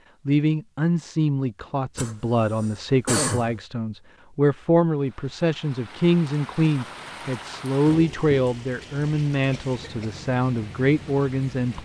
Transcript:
leaving unseemly clots of blood on the sacred flagstones, where formerly processions of kings and queens had slowly trailed their ermine mantles to the sound of great organs and